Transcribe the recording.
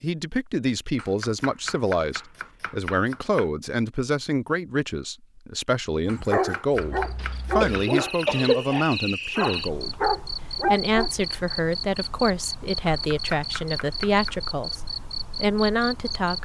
He depicted these peoples as much civilized, as wearing clothes and possessing great riches, especially in plates of gold. Finally, he spoke to him of a mountain of pure gold, and answered for her that of course it had the attraction of the theatricals, and went on to talk